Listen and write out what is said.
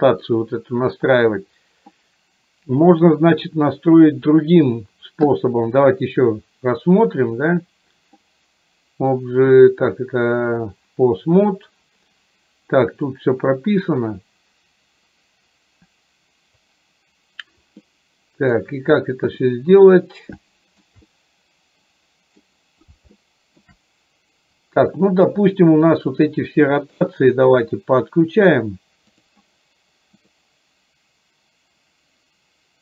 адаптацию вот эту настраивать. Можно, значит, настроить другим способом. Давайте еще рассмотрим, да. Так, это POS-мод. Так, тут все прописано. Так, и как это все сделать? Так, ну, допустим, у нас вот эти все ротации давайте поотключаем.